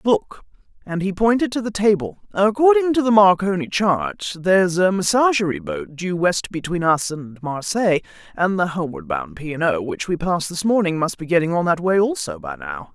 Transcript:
Look." And he pointed to the table. "According to the Marconi chart, there's a Messagerie boat due west between us and Marseille, and the homeward-bound P&O, which we passed this morning, must be getting on that way also by now."